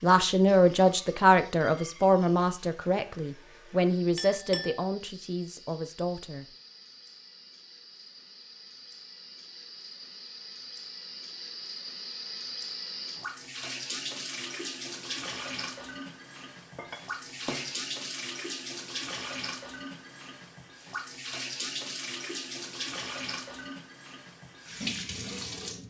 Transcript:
Lacheneur judged the character of his former master correctly when he resisted the entreaties of his daughter.